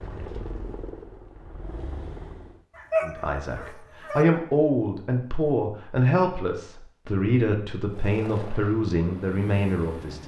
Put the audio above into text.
And Isaac, I am old and poor and helpless. The reader, to the pain of perusing the remainder of this